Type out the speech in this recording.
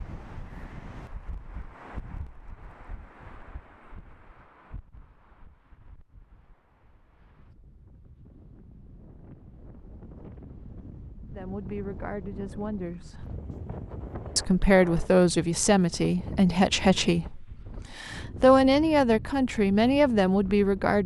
Them would be regarded as wonders, compared with those of Yosemite and Hetch Hetchy. Though in any other country, many of them would be regarded